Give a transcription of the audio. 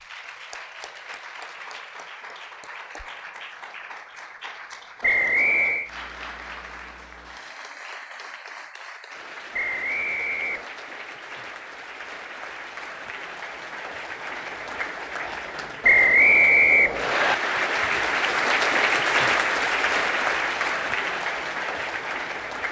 (no speech)